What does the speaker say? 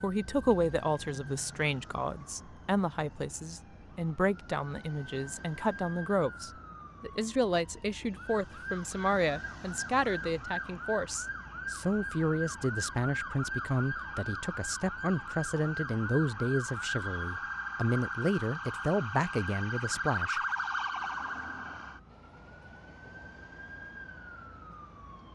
For he took away the altars of the strange gods, and the high places, and brake down the images, and cut down the groves. The Israelites issued forth from Samaria, and scattered the attacking force. So furious did the Spanish prince become that he took a step unprecedented in those days of chivalry. A minute later, it fell back again with a splash.